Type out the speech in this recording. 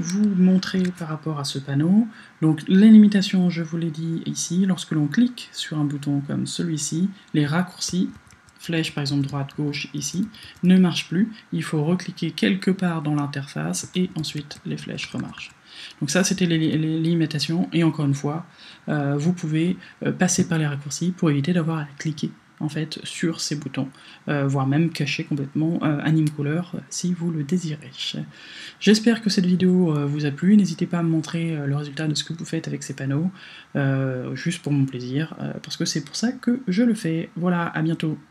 vous montrer par rapport à ce panneau. Donc les limitations, je vous l'ai dit ici, lorsque l'on clique sur un bouton comme celui-ci, les raccourcis, flèche par exemple droite, gauche ici, ne marchent plus. Il faut recliquer quelque part dans l'interface et ensuite les flèches remarchent. Donc ça c'était les limitations, et encore une fois, vous pouvez passer par les raccourcis pour éviter d'avoir à cliquer en fait sur ces boutons, voire même cacher complètement Animecaller si vous le désirez. J'espère que cette vidéo vous a plu, n'hésitez pas à me montrer le résultat de ce que vous faites avec ces panneaux, juste pour mon plaisir, parce que c'est pour ça que je le fais. Voilà, à bientôt.